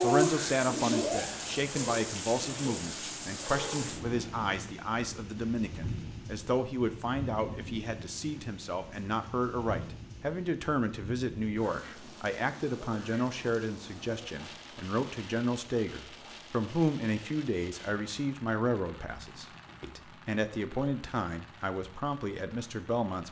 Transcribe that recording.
Lorenzo sat up on his bed, shaken by a convulsive movement, and questioned with his eyes the eyes of the Dominican, as though he would find out if he had deceived himself and not heard aright. Having determined to visit New York, I acted upon General Sheridan's suggestion and wrote to General Steger, from whom in a few days I received my railroad passes. And at the appointed time, I was promptly at Mr. Belmont's